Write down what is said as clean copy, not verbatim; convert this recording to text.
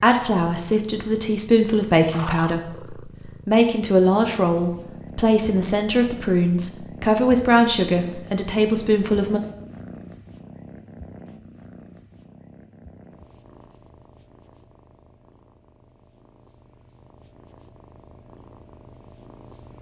Add flour sifted with a teaspoonful of baking powder. Make into a large roll, place in the centre of the prunes, cover with brown sugar and a tablespoonful of